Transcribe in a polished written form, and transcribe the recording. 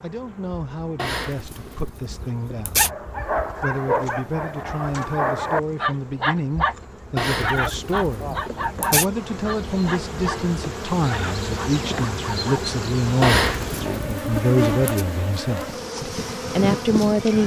I don't know how it would be best to put this thing down. Whether it would be better to try and tell the story from the beginning, as if it were a story, or whether to tell it from this distance of time, as it reached me through the lips of Leonora, or from those of Edward himself. And after more than a